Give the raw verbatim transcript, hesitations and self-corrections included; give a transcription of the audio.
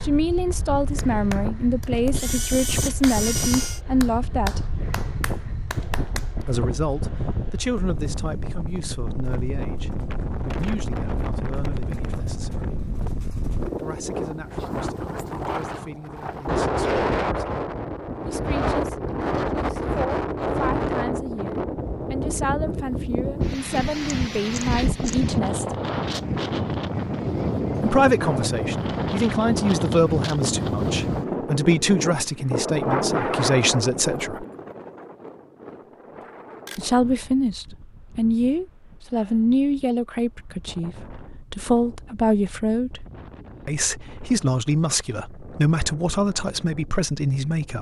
Jamili installed his memory in the place of his rich personality and loved that. As a result, the children of this type become useful at an early age, and usually know how to earn a living if necessary. Jurassic is a natural aristocrat who enjoys the feeling of an innocence. He screeches at least four or five times a year, and you seldom find fewer than seven little baby mice in each nest. In private conversation, he's inclined to use the verbal hammers too much, and to be too drastic in his statements, accusations, et cetera. It shall be finished, and you shall have a new yellow crepe kerchief to fold about your throat. Ace, he's largely muscular, no matter what other types may be present in his makeup.